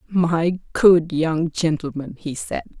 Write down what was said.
"My good young gentleman," he said,